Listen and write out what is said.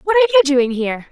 What are you doing here?